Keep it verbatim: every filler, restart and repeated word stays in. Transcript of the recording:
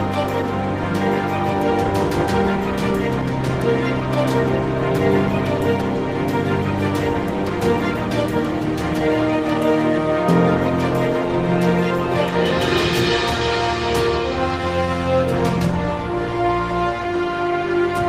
(no speech)